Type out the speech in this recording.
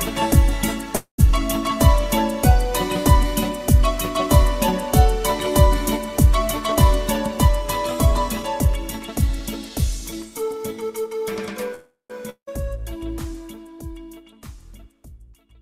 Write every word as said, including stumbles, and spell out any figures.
(no speech)